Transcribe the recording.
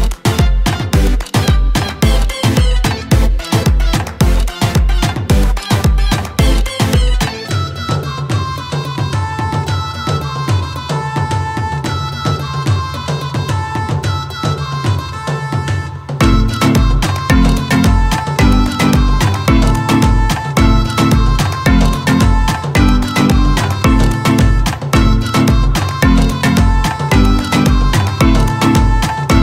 (no speech)